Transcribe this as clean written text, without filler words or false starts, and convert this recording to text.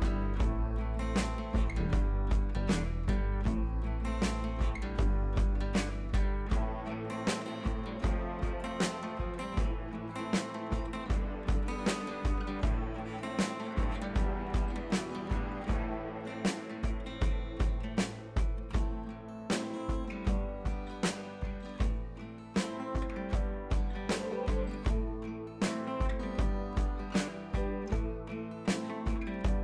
(no speech)